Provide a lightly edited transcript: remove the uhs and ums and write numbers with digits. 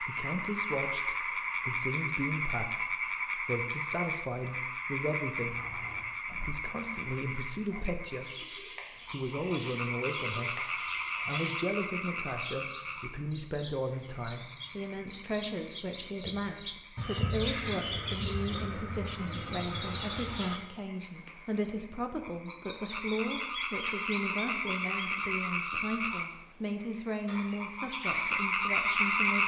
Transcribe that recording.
The Countess watched the things being packed, was dissatisfied with everything. He was constantly in pursuit of Petya, who was always running away from her, and was jealous of Natasha, with whom he spent all his time. The immense treasures which he had amassed could ill work the new impositions raised on every sad occasion, and it is probable that the flaw, which was universally known to be in his title, made his reign the more subject to insurrections and